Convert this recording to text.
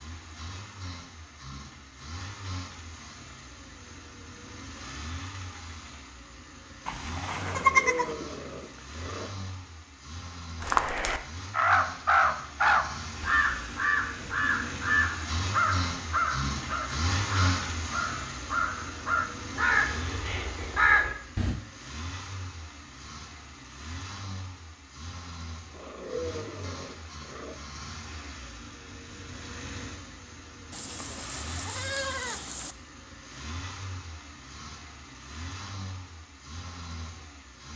(no speech)